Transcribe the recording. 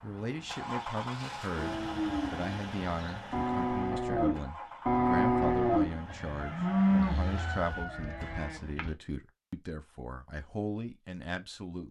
Your ladyship may probably have heard that I had the honor to accompany Mr. Evelyn, grandfather while in charge, on his travels in the capacity of a tutor. Therefore, I wholly and absolutely